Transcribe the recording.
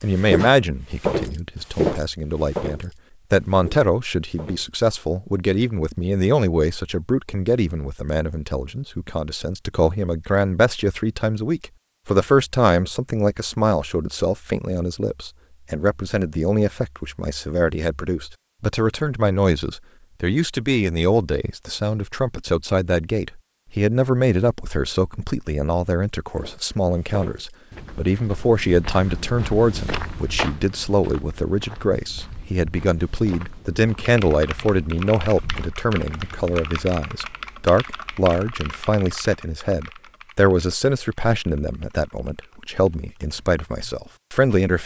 And you may imagine, he continued, his tone passing into light banter, that Montero, should he be successful, would get even with me in the only way such a brute can get even with a man of intelligence who condescends to call him a gran bestia 3 times a week. For the first time, something like a smile showed itself faintly on his lips, and represented the only effect which my severity had produced. But to return to my noises, there used to be in the old days the sound of trumpets outside that gate. He had never made it up with her so completely in all their intercourse, small encounters, but even before she had time to turn towards him, which she did slowly with a rigid grace, he had begun to plead. The dim candlelight afforded me no help in determining the color of his eyes, dark, large, and finely set in his head. There was a sinister passion in them at that moment which held me in spite of myself. Friendly interference